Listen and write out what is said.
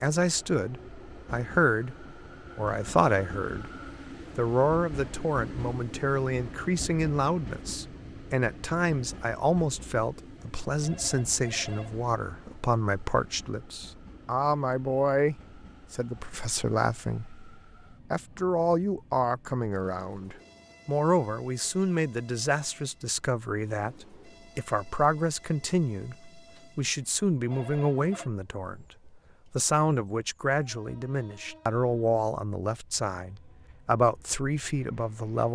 As I stood, I heard, or I thought I heard, the roar of the torrent momentarily increasing in loudness, and at times I almost felt the pleasant sensation of water upon my parched lips. "Ah, my boy," said the professor, laughing. "After all, you are coming around." Moreover, we soon made the disastrous discovery that, if our progress continued, we should soon be moving away from the torrent, the sound of which gradually diminished. The lateral wall on the left side, about 3 feet above the level